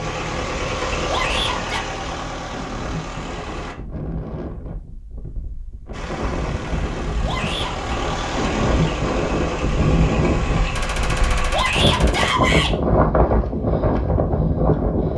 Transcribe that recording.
What are you doing?